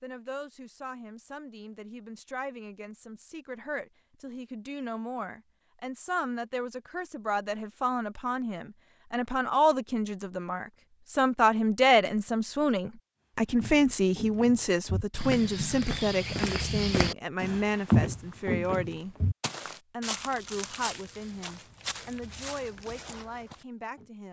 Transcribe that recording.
Then of those who saw him some deemed that he had been striving against some secret hurt till he could do no more, and some that there was a curse abroad that had fallen upon him, and upon all the kindreds of the mark. Some thought him dead, and some swooning. I can fancy he winces with a twinge of sympathetic understanding at my manifest inferiority, and the heart grew hot within him, and the joy of waking life came back to him.